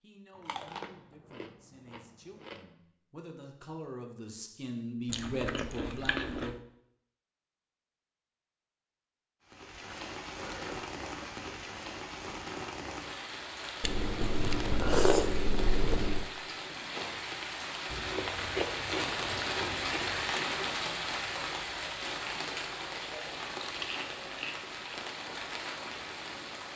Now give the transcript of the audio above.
He knows no difference in his children, whether the color of the skin be red or black or